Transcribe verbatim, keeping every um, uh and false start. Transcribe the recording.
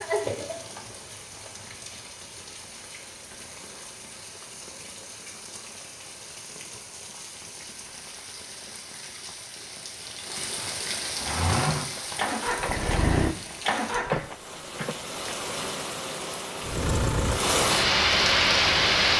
(no speech)